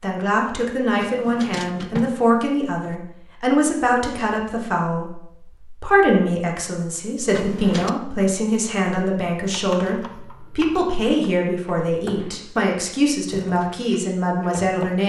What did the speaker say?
Danglars took the knife in one hand and the fork in the other, and was about to cut up the fowl. "Pardon me, Excellency," said Peppino, placing his hand on the banker's shoulder. "People pay here before they eat. My excuses to the Marquise and Mademoiselle Renée